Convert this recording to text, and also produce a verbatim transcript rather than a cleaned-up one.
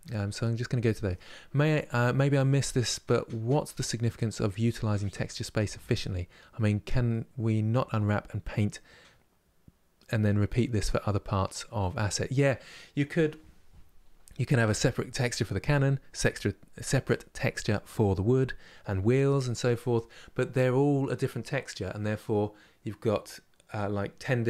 Um, so I'm just going to go to the, may, uh, maybe I missed this, but what's the significance of utilizing texture space efficiently? I mean, can we not unwrap and paint and then repeat this for other parts of asset? Yeah, you could. You can have a separate texture for the cannon, separate, separate texture for the wood and wheels and so forth, but they're all a different texture, and therefore you've got uh, like ten